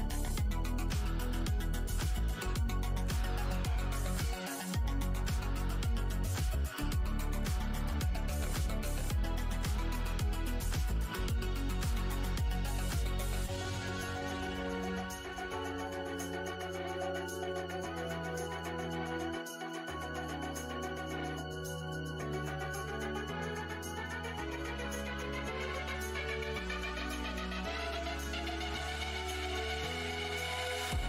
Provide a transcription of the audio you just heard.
(no speech)